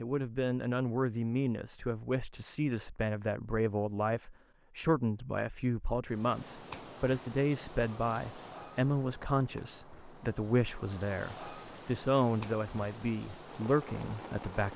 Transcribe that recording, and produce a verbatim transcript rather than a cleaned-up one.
It would have been an unworthy meanness to have wished to see the span of that brave old life shortened by a few paltry months, but as the days sped by, Emma was conscious that the wish was there, disowned though it might be, lurking at the back